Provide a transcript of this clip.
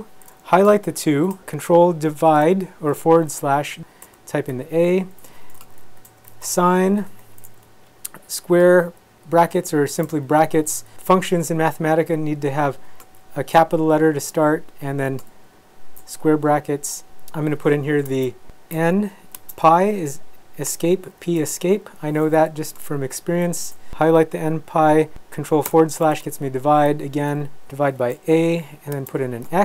highlight the 2, Control divide or /, type in the A, sign, square brackets or simply brackets. Functions in Mathematica need to have a capital letter to start and then square brackets. I'm going to put in here the N. Pi is escape, P escape. I know that just from experience. Highlight the NPi, Control / gets me divide again, divide by A, and then put in an X.